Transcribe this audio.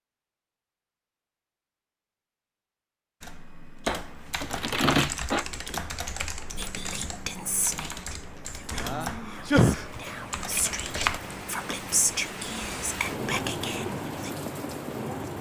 Down the street, from lips to ears and back again.